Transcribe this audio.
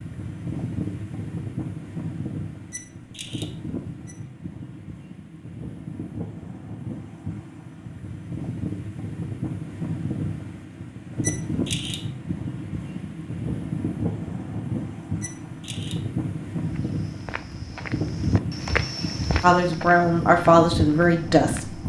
Father's broom, our fathers to the very dusk.